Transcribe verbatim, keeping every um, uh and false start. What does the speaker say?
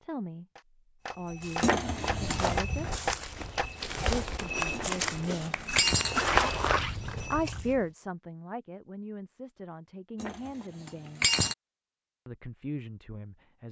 Tell me, are you intelligent? This could be a breaking news. I feared something like it when you insisted on taking a hand in the game. The confusion to him as